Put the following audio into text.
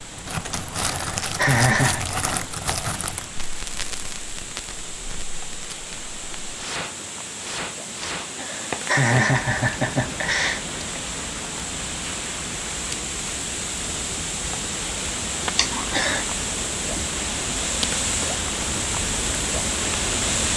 (no speech)